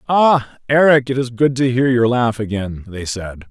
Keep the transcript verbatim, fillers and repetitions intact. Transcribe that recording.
"Ah, Eric, it is good to hear your laugh again," they said.